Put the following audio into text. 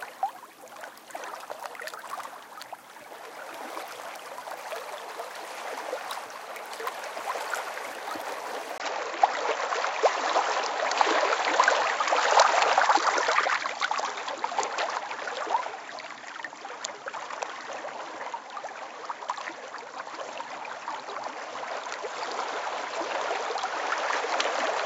(no speech)